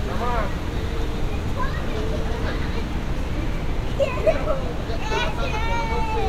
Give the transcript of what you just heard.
(no speech)